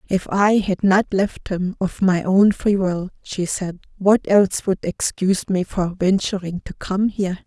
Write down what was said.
"If I had not left him of my own free will," she said, "what else would excuse me for venturing to come here?"